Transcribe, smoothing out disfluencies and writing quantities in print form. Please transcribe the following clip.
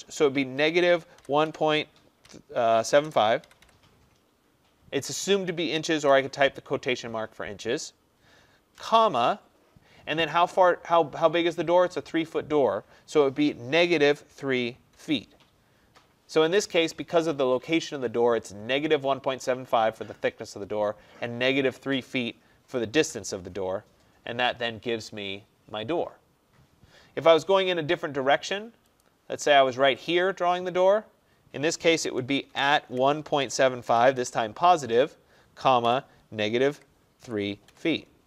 So it'd be negative 1.75. It's assumed to be inches, or I could type the quotation mark for inches, comma, and then how big is the door? It's a 3-foot door, so it would be negative 3 feet. So in this case, because of the location of the door, it's negative 1.75 for the thickness of the door and negative 3 feet for the distance of the door, and that then gives me my door. If I was going in a different direction, let's say I was right here drawing the door, in this case it would be at 1.75, this time positive, comma, negative 3 feet.